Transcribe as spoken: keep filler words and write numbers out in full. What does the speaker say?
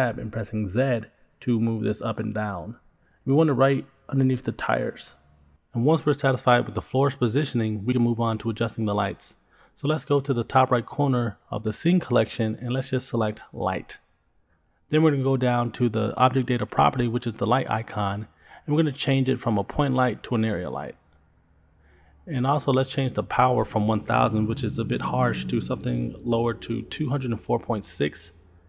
tab and pressing Z to move this up and down. We want to right underneath the tires. And once we're satisfied with the floor's positioning, we can move on to adjusting the lights. So let's go to the top right corner of the scene collection and let's just select light. Then we're going to go down to the object data property, which is the light icon, and we're going to change it from a point light to an area light. And also let's change the power from one thousand, which is a bit harsh, to something lower to two hundred four point six.